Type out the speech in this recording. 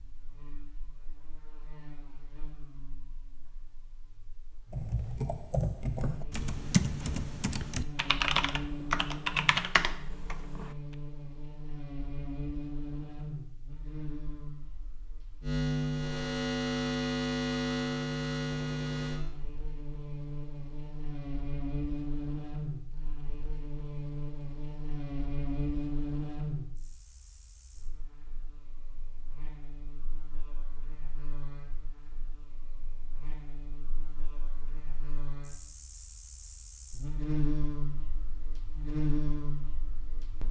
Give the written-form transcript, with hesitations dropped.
(no speech)